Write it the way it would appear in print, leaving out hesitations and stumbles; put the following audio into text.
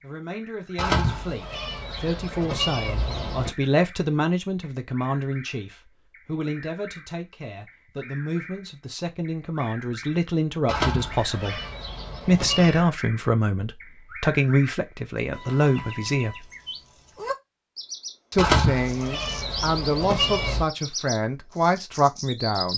The remainder of the enemy's fleet, 34 sail, are to be left to the management of the Commander-in-Chief, who will endeavour to take care that the movements of the second-in-command are as little interrupted as possible." Smith stared after him for a moment, tugging reflectively at the lobe of his ear. "Of things, and the loss of such a friend quite struck me down.